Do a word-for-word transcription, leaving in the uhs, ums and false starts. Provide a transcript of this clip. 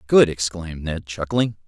"Good!" exclaimed Ned, chuckling.